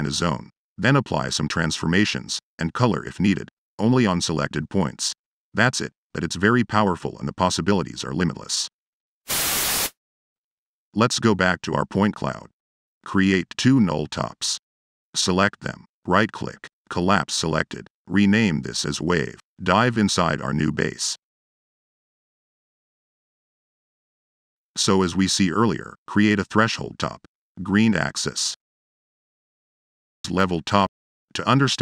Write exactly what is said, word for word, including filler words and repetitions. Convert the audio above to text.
in a zone. Then apply some transformations and color if needed, only on selected points. That's it, but it's very powerful and the possibilities are limitless. Let's go back to our point cloud. Create two null tops. Select them, right-click, collapse selected, rename this as wave, dive inside our new base. So as we see earlier, create a threshold top, green axis, level top. To understand